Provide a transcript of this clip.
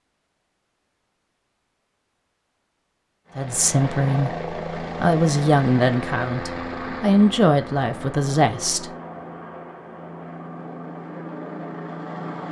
Said, simpering. I was young then, Count. I enjoyed life with a zest.